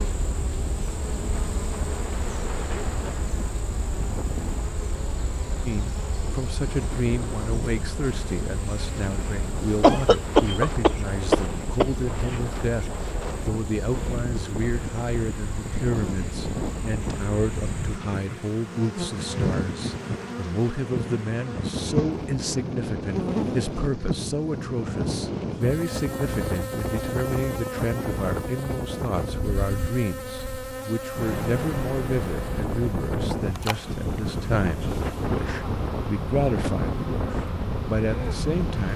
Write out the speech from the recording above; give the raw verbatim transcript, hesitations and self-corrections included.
From such a dream one awakes thirsty and must now drink real water. He recognized the colder hem of death, though the outlines reared higher than the pyramids and towered up to hide whole groups of stars. The motive of the man was so insignificant, his purpose so atrocious, very significant in determining the trend of our inmost thoughts were our dreams, which were never more vivid and numerous than just at this time. We gratified the wish, but at the same time